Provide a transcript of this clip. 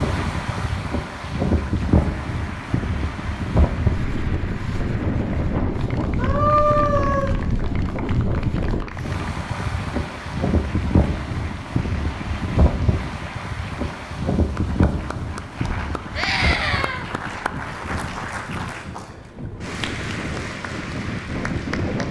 (no speech)